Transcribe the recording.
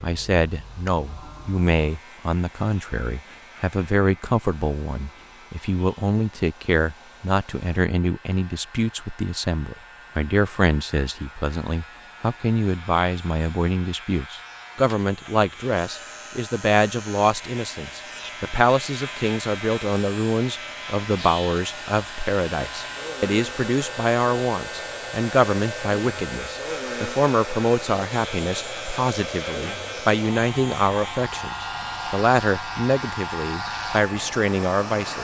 I said, "No, you may, on the contrary, have a very comfortable one, if you will only take care not to enter into any disputes with the assembly." "My dear friend," says he pleasantly, "how can you advise my avoiding disputes? Government, like dress, is the badge of lost innocence. The palaces of kings are built on the ruins of the bowers of paradise. It is produced by our wants, and government by wickedness. The former promotes our happiness positively by uniting our affections, the latter negatively by restraining our vices.